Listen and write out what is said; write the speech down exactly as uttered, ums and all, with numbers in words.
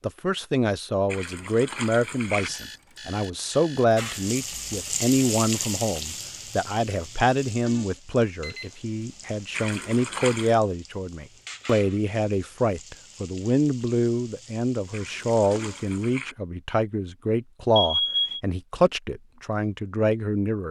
the first thing I saw was the great American bison, and I was so glad to meet with anyone from home that I'd have patted him with pleasure if he had shown any cordiality toward me. The lady had a fright, for the wind blew the end of her shawl within reach of a tiger's great claw, and he clutched it, trying to drag her nearer.